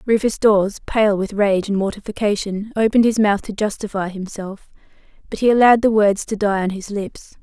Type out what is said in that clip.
Rufus Dawes, pale with rage and mortification, opened his mouth to justify himself, but he allowed the words to die on his lips.